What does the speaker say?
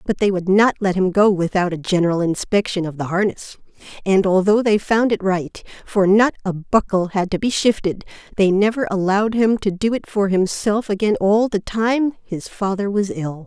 but they would not let him go without a general inspection of the harness. And although they found it right, for not a buckle had to be shifted, they never allowed him to do it for himself again all the time his father was ill.